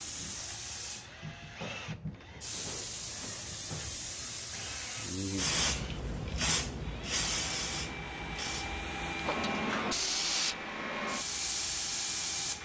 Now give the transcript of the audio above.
(no speech)